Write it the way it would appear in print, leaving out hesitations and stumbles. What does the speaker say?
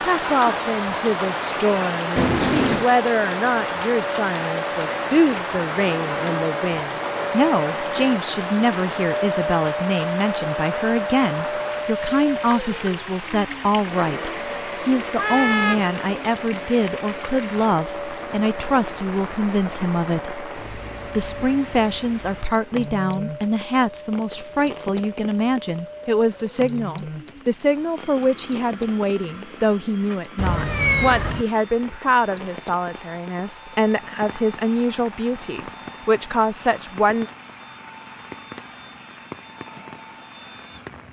Back off into the storm and see whether or not your silence will soothe the rain and the wind." No, James should never hear Isabella's name mentioned by her again. "Your kind offices will set all right. He is the only man I ever did or could love, and I trust you will convince him of it. The spring fashions are partly down, and the hat's the most frightful you can imagine." It was the signal for which he had been waiting, though he knew it not. Once he had been proud of his solitariness, and of his unusual beauty, which caused such wonder